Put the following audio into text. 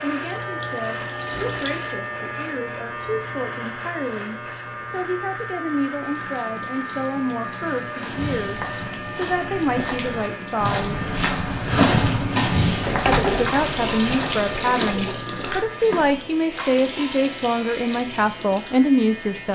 And again he said, "Good gracious, the ears are too short entirely." So he had to get a needle and thread and sew on more fur to the ears so that they might be the right size. I will pick out having these for a pattern, but if you like you may stay a few days longer in my castle and amuse yourself.